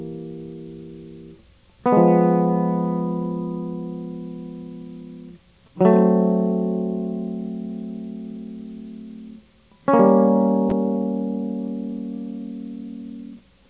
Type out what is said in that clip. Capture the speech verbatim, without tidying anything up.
(no speech)